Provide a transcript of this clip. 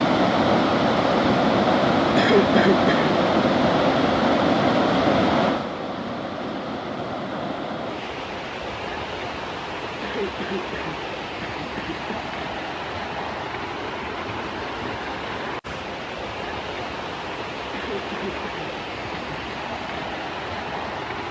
(no speech)